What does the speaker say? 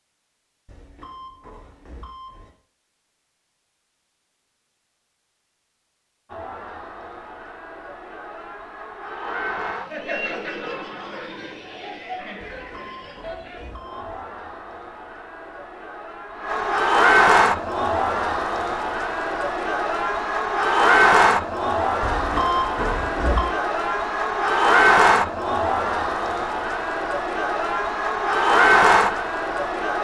(no speech)